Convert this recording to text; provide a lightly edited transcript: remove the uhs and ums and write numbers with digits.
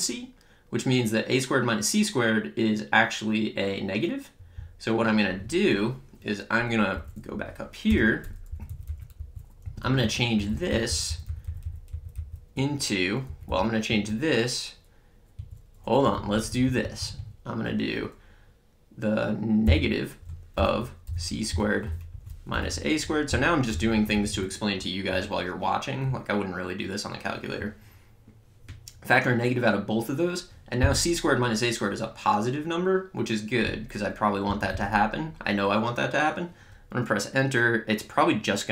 c, which means that a squared minus c squared is actually a negative. So what I'm going to do is I'm going to go back up here. I'm going to change this into, well, I'm going to change this. Hold on, let's do this. I'm going to do the negative of c squared minus a squared. So now I'm just doing things to explain to you guys while you're watching. Like I wouldn't really do this on the calculator. Factor a negative out of both of those. And now c squared minus a squared is a positive number, which is good because I probably want that to happen. I know I want that to happen. I'm going to press enter. It's probably just going